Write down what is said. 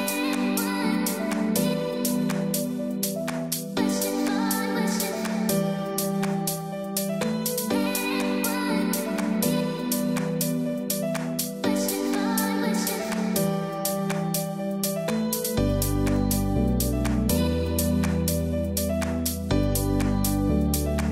(no speech)